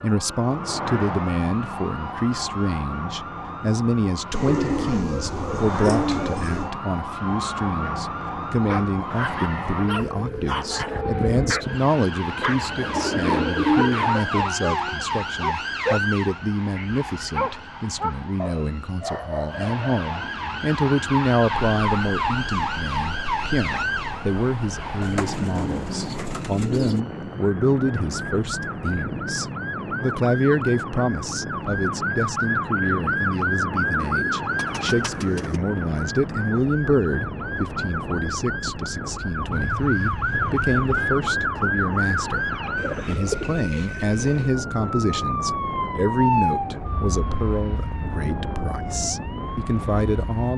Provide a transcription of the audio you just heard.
In response to the demand for increased range, as many as 20 keys were brought to act on a few strings, commanding often 3 octaves. Advanced knowledge of acoustics and improved methods of construction have made it the magnificent instrument we know in concert hall and home, and to which we now apply the more intimate name, piano. They were his earliest models. On them were builded his first themes. The clavier gave promise of its destined career in the Elizabethan age. Shakespeare immortalized it, and William Byrd, 1546 to 1623, became the first clavier master. In his playing, as in his compositions, every note was a pearl of great price. He confided all